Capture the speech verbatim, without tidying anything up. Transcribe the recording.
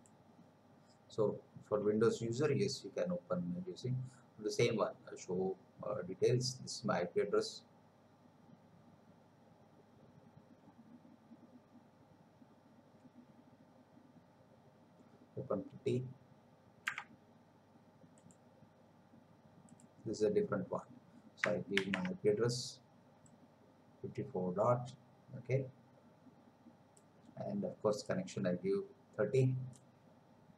So for Windows user, yes, you can open using the same one. I'll show uh, details. This is my I P address. Open P. This is a different one. So I give my I P address fifty-four dot, okay, and of course connection I give thirty.